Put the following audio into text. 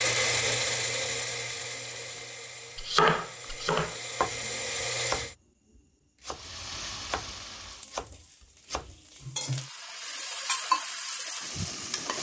(no speech)